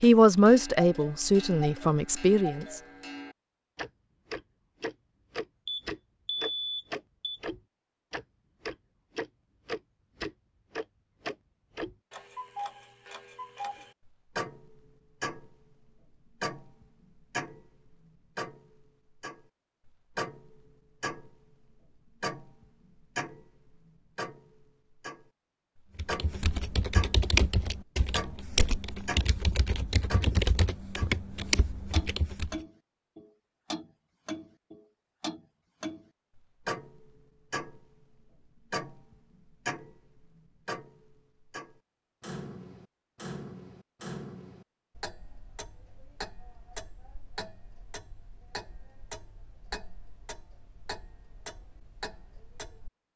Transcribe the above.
He was most able, certainly from experience.